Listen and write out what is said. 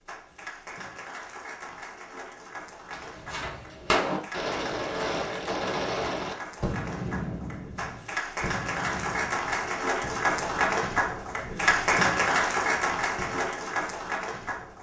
(no speech)